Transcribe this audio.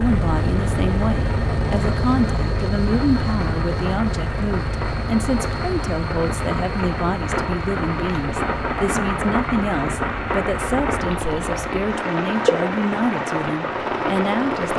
human body in the same way, as the contact of a moving power with the object moved. And since Plato holds the heavenly bodies to be living beings, this means nothing else but that substances of spiritual nature are united to them, and act as